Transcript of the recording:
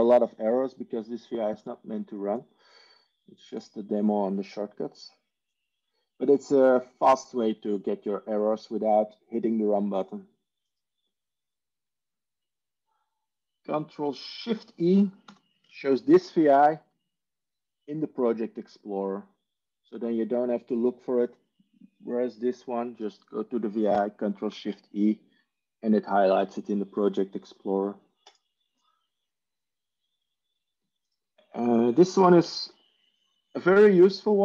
A lot of errors because this VI is not meant to run. It's just a demo on the shortcuts. But it's a fast way to get your errors without hitting the run button. Ctrl-Shift-E shows this VI in the Project Explorer. So then you don't have to look for it. Whereas this one, just go to the VI, Ctrl-Shift-E, and it highlights it in the Project Explorer. This one is a very useful one.